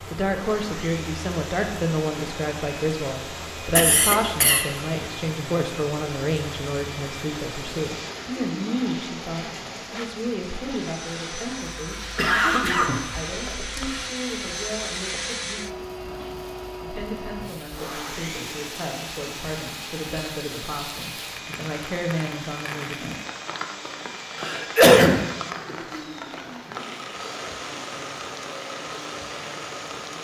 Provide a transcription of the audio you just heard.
The dark horse appeared to be somewhat darker than the one described by Griswold, but I was cautioned that they might exchange a horse for one on the range in order to mislead their pursuit. Dear me, she thought. It is really a pity about their defensiveness. I raised the pursuit with a will and with a pursuit. I pinned a pencil number on the paper to his hut before departing for the benefit of the possum, and my caravan was on the move again.